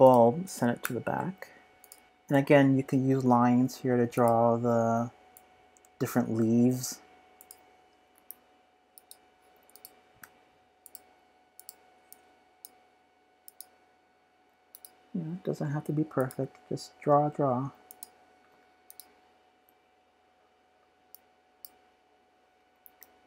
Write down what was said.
bulb centered to the back. And again, you can use lines here to draw the different leaves. You know, it doesn't have to be perfect, just draw.